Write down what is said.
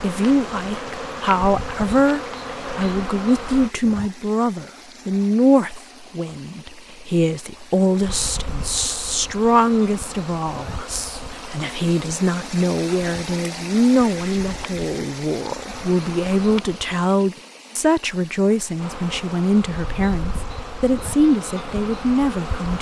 If you like, however, I will go with you to my brother, the North Wind. He is the oldest and strongest of all us, and if he does not know where it is, no one in the whole world will be able to tell you. Such rejoicings when she went in to her parents that it seemed as if they would never come